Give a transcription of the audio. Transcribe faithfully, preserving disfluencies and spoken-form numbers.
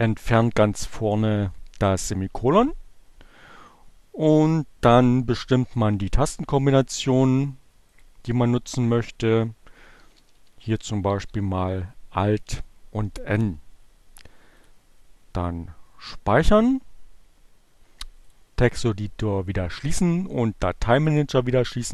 entfernt ganz vorne das Semikolon. Und dann bestimmt man die Tastenkombination, die man nutzen möchte. Hier zum Beispiel mal Alt und N. Dann speichern, Texteditor wieder schließen und Dateimanager wieder schließen.